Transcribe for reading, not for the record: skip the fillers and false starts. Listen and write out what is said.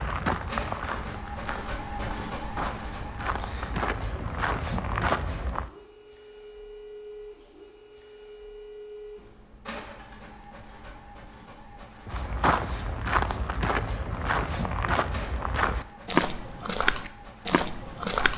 (no speech)